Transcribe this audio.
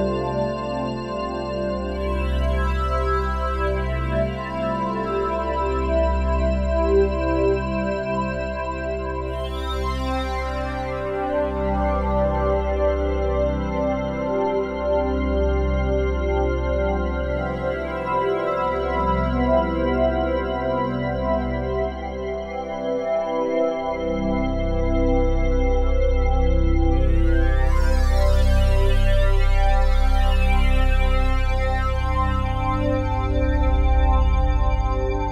(no speech)